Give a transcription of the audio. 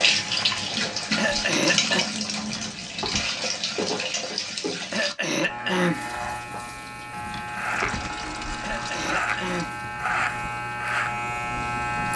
(no speech)